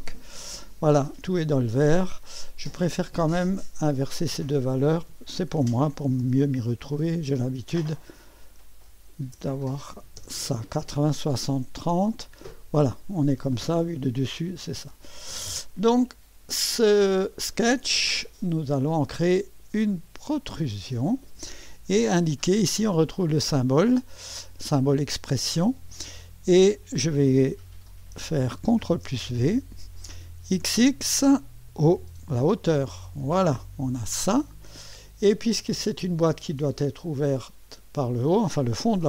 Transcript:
Voilà, tout est dans le vert. Je préfère quand même inverser ces deux valeurs. C'est pour moi, pour mieux m'y retrouver. J'ai l'habitude d'avoir ça, 80, 60, 30. Voilà, on est comme ça, vu de dessus, c'est ça. Donc, ce sketch, nous allons en créer une protrusion et indiquer, ici on retrouve le symbole expression, et je vais faire CTRL plus V, XX, la hauteur, voilà, on a ça, et puisque c'est une boîte qui doit être ouverte par le haut, enfin le fond de la